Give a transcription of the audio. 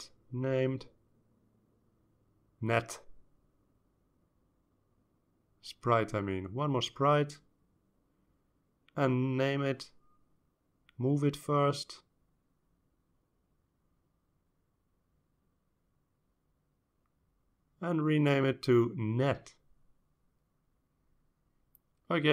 named net. Sprite, I mean. One more sprite. And name it. Move it first. And rename it to net.